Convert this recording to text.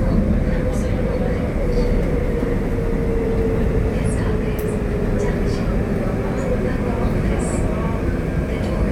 (no speech)